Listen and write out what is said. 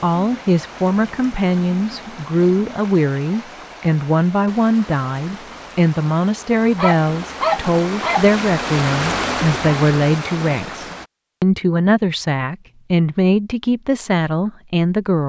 All his former companions grew aweary, and one by one died, and the monastery bells tolled their requiem as they were laid to rest. Into another sack, and made to keep the saddle and the girl,